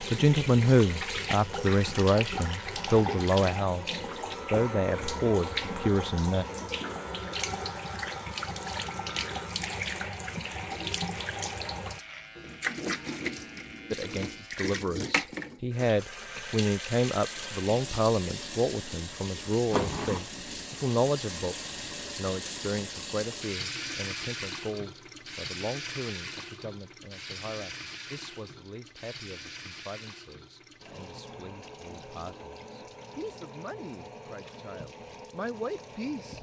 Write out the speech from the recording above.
The gentlemen who, after the Restoration, filled the lower house, though they abhorred the Puritan Nick, against its deliverers, he had, when he came up to the Long Parliament, brought with him from his rural estate little knowledge of books, no experience of great affairs, and a temper galled by the long tyranny of the government and of the hierarchy. This was the least happy of his contrivances, and displeased all parties. "Peace of money!" cried the child. "My white peace!